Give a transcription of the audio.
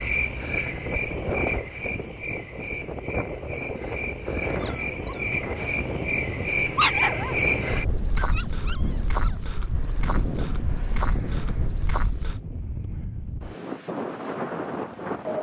(no speech)